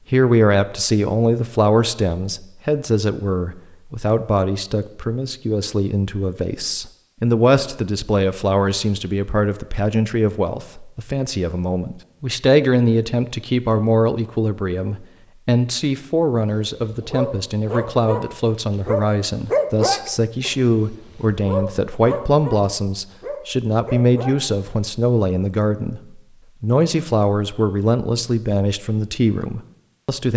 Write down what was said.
Here we are apt to see only the flower stems, heads as it were, without body, stuck promiscuously into a vase. In the West, the display of flowers seems to be a part of the pageantry of wealth, the fancy of a moment. We stagger in the attempt to keep our moral equilibrium, and see forerunners of the tempest in every cloud that floats on the horizon. Thus Sekishiu ordained that white plum blossoms should not be made use of when snow lay in the garden. Noisy flowers were relentlessly banished from the tea room. Thus do